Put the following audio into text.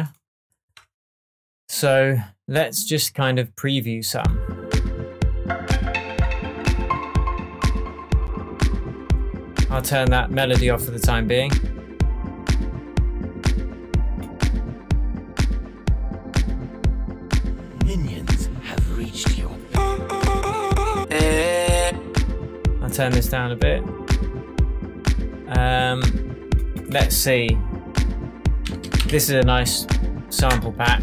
So let's just kind of preview some. I'll turn that melody off for the time being. Minions have reached you. I'll turn this down a bit. Let's see. This is a nice sample pack.